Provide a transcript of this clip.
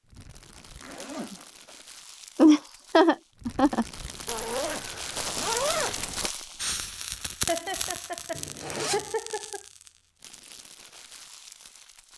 (no speech)